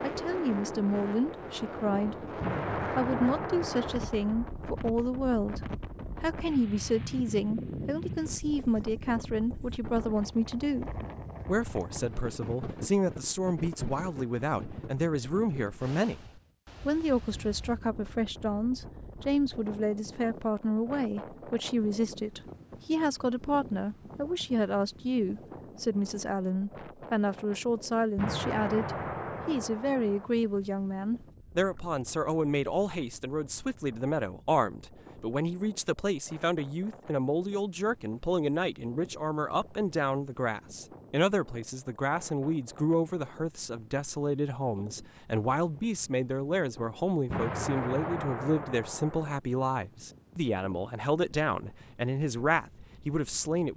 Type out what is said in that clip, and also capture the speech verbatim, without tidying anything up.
"I tell you, Mister Morland," she cried, "I would not do such a thing for all the world. How can you be so teasing? Only conceive, my dear Katherine, what your brother wants me to do." "Wherefore?" said Percivale, "seeing that the storm beats wildly without, and there is room here for many." When the orchestra struck up a fresh dance, James would have led his fair partner away, but she resisted. "He has got a partner. I wish he had asked you," said Missus Allen; and after a short silence she added, "He is a very agreeable young man." Thereupon Sir Owen made all haste and rode swiftly to the meadow, armed; but when he reached the place he found a youth in a mouldy old jerkin pulling a knight in rich armour up and down the grass. In other places the grass and weeds grew over the hearths of desolated homes, and wild beasts made their lairs where homely folk seemed lately to have lived their simple happy lives. The animal and held it down, and in his wrath he would have slain it